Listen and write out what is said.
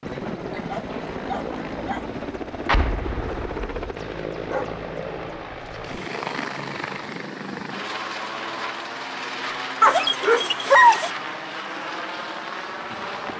(no speech)